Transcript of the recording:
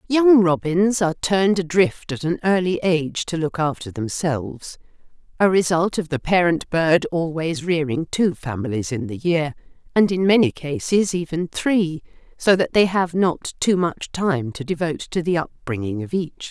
Young robins are turned adrift at an early age to look after themselves, a result of the parent bird always rearing 2 families in the year, and in many cases even 3, so that they have not too much time to devote to the upbringing of each.